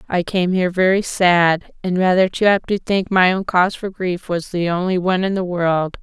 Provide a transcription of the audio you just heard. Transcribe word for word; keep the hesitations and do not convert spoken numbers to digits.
I came here very sad, and rather too apt to think my own cause for grief was the only one in the world.